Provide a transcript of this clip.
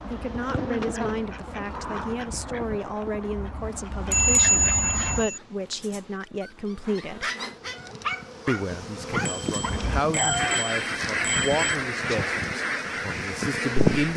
He could not rid his mind of the fact that he had a story already in the courts of publication, but which he had not yet completed. Everywhere these canals run thousands of miles of walking the stations, on the system of